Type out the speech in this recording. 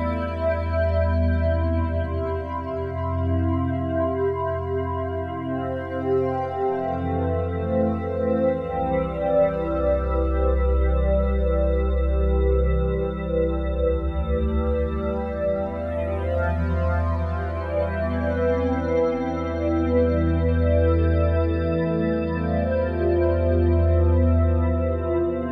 (no speech)